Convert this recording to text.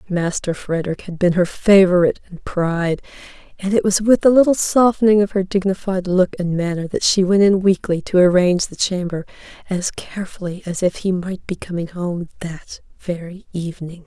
Master Frederick had been her favorite and pride, and it was with a little softening of her dignified look and manner that she went in weekly to arrange the chamber as carefully as if he might be coming home that very evening.